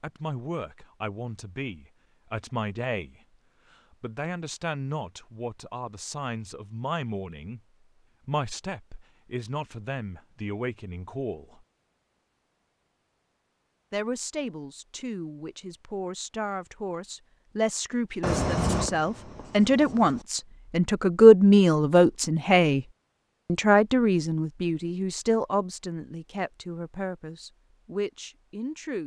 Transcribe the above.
At my work I want to be, at my day. But they understand not what are the signs of my morning. My step is not for them the awakening call. There were stables, too, which his poor starved horse, less scrupulous than himself, entered at once, and took a good meal of oats and hay, and tried to reason with Beauty, who still obstinately kept to her purpose, which, in truth,